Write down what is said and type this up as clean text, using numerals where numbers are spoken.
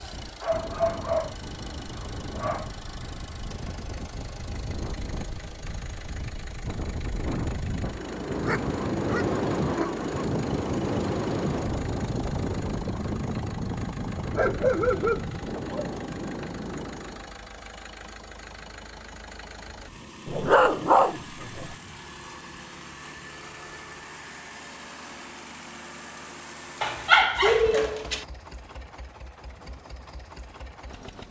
(no speech)